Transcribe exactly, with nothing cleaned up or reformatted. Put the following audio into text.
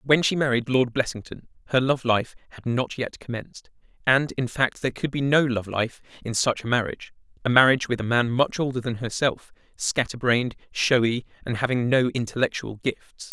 When she married Lord Blessington, her love life had not yet commenced, and in fact there could be no love life in such a marriage, a marriage with a man much older than herself, scatterbrained, showy, and having no intellectual gifts.